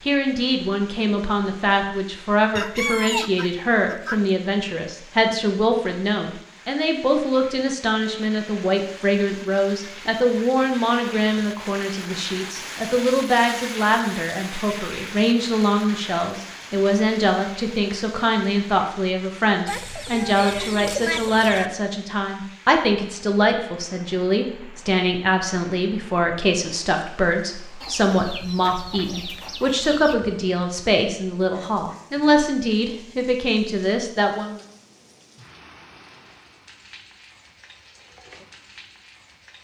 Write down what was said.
Here indeed one came upon the fact which forever differentiated her from the adventuress, had Sir Wilfrid known, and they both looked in astonishment at the white fragrant rose, at the worn monogram in the corners of the sheets, at the little bags of lavender and potpourri ranged along the shelves. It was angelic to think so kindly and thoughtfully of a friend, angelic to write such a letter at such a time. "I think it's delightful," said Julie, standing absently before a case of stuffed birds, somewhat moth-eaten, which took up a good deal of space in the little hall. Unless, indeed, if it came to this, that one...